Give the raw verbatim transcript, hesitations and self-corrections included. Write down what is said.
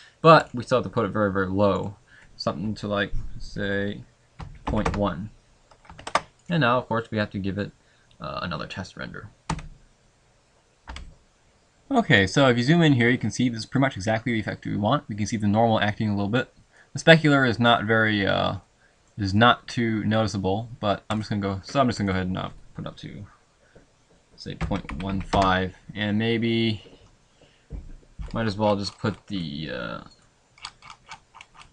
but we still have to put it very, very low. Something to like, say, zero point one. And now, of course, we have to give it uh, another test render. Okay, so if you zoom in here, you can see this is pretty much exactly the effect we want. We can see the normal acting a little bit. The specular is not very, uh, is not too noticeable, but I'm just gonna go. So I'm just gonna go ahead and uh, put it up to, say, zero point one five, and maybe might as well just put the uh,